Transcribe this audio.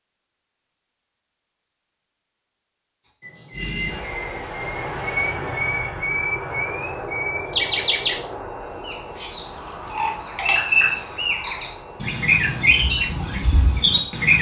(no speech)